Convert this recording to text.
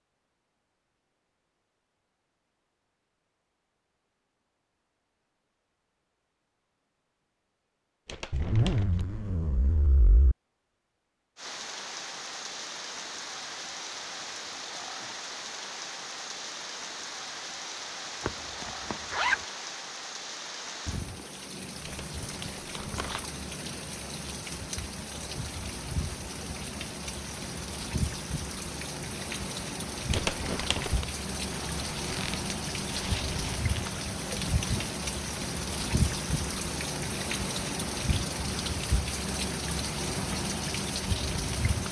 (no speech)